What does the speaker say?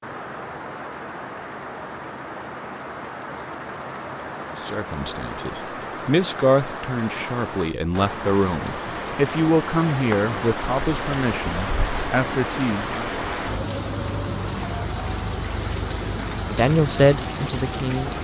circumstances. Miss Garth turned sharply and left the room. "If you will come here, with Papa's permission, after tea." Daniel said to the king,